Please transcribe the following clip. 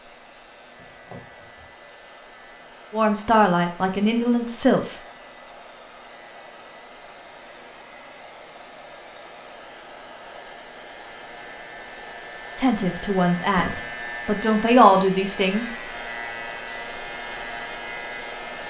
Warm starlight like an indolent sylph. Attentive to one's act. But don't they all do these things?